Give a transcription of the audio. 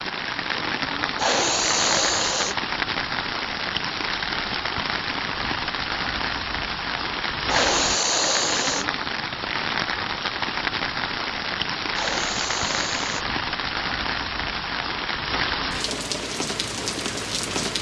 (no speech)